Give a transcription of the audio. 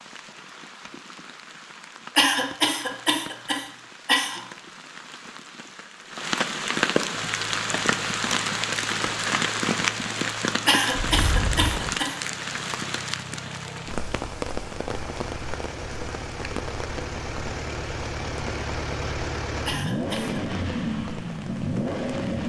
(no speech)